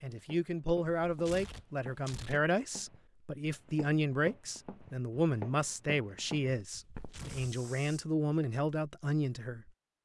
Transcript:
And if you can pull her out of the lake, let her come to paradise. But if the onion breaks, then the woman must stay where she is. The angel ran to the woman and held out the onion to her.